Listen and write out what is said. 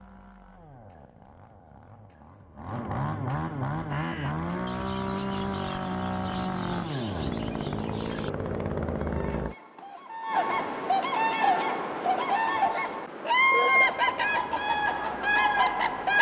(no speech)